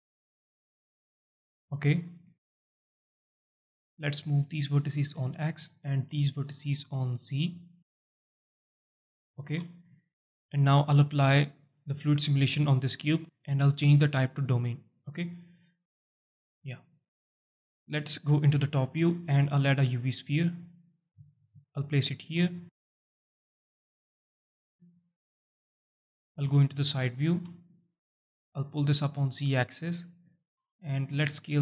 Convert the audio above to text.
Okay, let's move these vertices on X and these vertices on Z. Okay, and now I'll apply the fluid simulation on this cube and I'll change the type to domain. Okay, yeah, let's go into the top view and I'll add a UV sphere. I'll place it here. I'll go into the side view. I'll pull this up on Z axis and let's scale